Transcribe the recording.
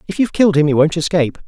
If you've killed him, he won't escape.